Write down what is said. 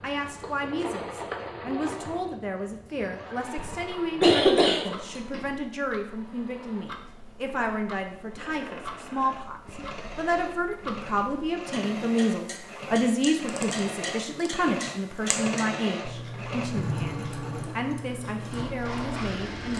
I asked why measles, and was told that there was a fear lest extenuating circumstances should prevent a jury from convicting me if I were indicted for typhus or smallpox, but that a verdict would probably be obtained for measles, a disease which would be sufficiently punished in a person of my age. Continued Anne. And with this I feed Erwin was made and